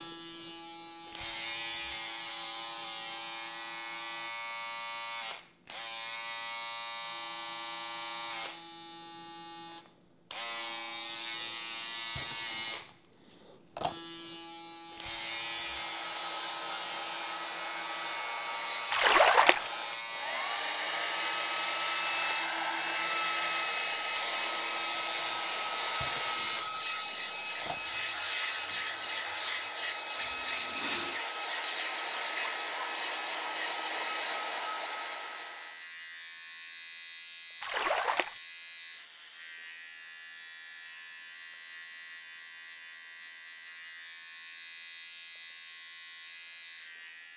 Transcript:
(no speech)